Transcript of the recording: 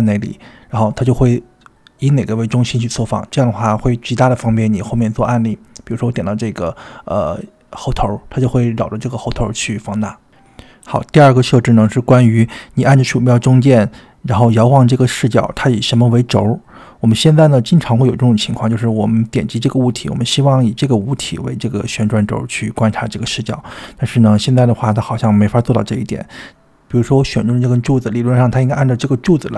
那里，然后它就会以哪个为中心去缩放，这样的话会极大的方便你后面做案例。比如说我点到这个后头，它就会绕着这个后头去放大。好，第二个设置呢是关于你按着鼠标中键，然后遥望这个视角，它以什么为轴。我们现在呢经常会有这种情况，就是我们点击这个物体，我们希望以这个物体为这个旋转轴去观察这个视角，但是呢现在的话它好像没法做到这一点。比如说我选中这根柱子，理论上它应该按照这个柱子